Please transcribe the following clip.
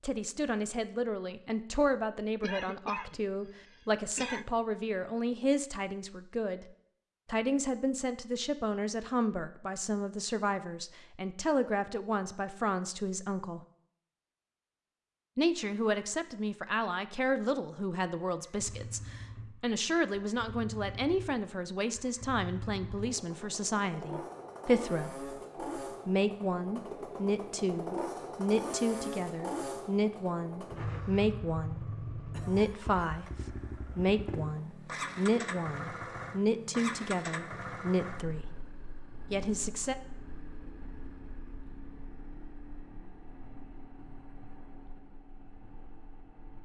Teddy stood on his head literally and tore about the neighborhood on Ahch-To like a second Paul Revere, only his tidings were good. Tidings had been sent to the ship owners at Hamburg by some of the survivors, and telegraphed at once by Franz to his uncle. Nature, who had accepted me for ally, cared little who had the world's biscuits, and assuredly was not going to let any friend of hers waste his time in playing policeman for society. 5th row. Make 1, knit 2, knit 2 together, knit 1, make 1, knit 5, make 1, knit 1, knit 2 together, knit 3. Yet his success...